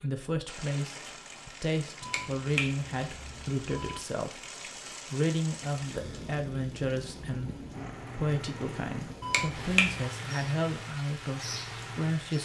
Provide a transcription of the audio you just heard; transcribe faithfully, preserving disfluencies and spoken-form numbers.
In the first place, taste for reading had rooted itself. Reading of the adventurous and poetical kind. The princess had held out a precious